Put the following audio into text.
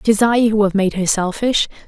'Tis I who have made her selfish,